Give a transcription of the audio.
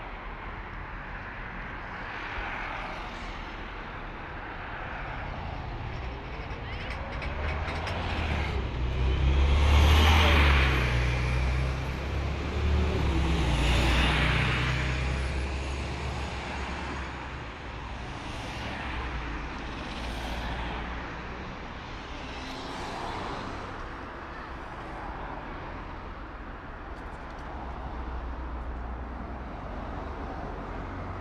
(no speech)